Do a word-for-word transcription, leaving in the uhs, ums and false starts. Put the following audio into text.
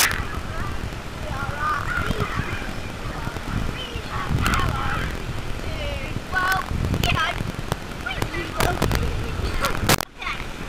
(no speech)